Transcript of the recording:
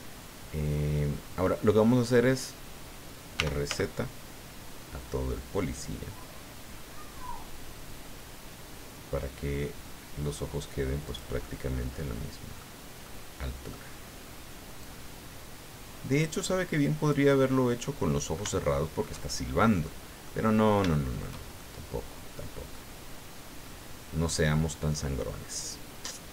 Ahora lo que vamos a hacer es RZ a todo el policía para que los ojos queden pues prácticamente a la misma altura. De hecho, sabe que bien podría haberlo hecho con los ojos cerrados porque está silbando, pero no, tampoco. No seamos tan sangrones.